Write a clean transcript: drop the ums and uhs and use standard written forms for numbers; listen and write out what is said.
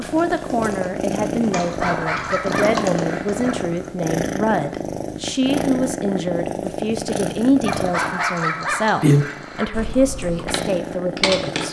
Before the coroner, it had been made public that the dead woman was in truth named Rudd. She who was injured refused to give any details concerning herself, and her history escaped the reporters.